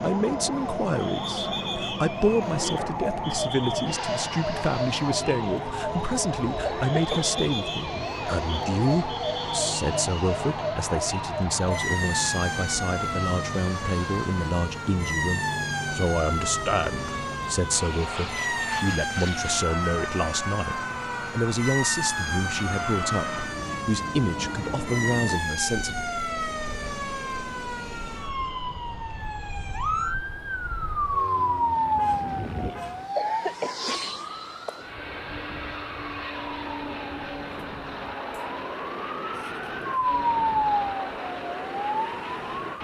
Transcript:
I made some inquiries. I bored myself to death with civilities to the stupid family she was staying with, and presently I made her stay with me. "And you?" said Sir Wilfrid, as they seated themselves almost side by side at the large round table in the large dingy room. "So I understand," said Sir Wilfrid. "You let Montresor know it last night." And there was a young sister whom she had brought up, whose image could often rouse in her a sense of